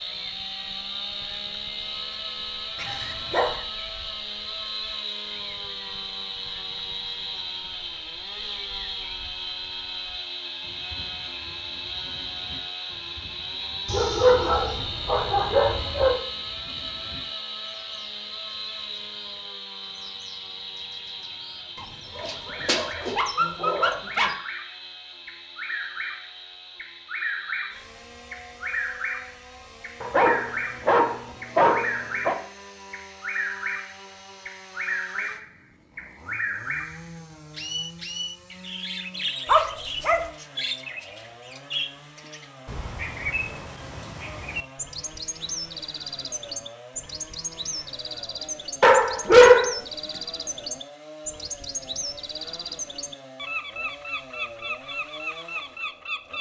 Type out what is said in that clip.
(no speech)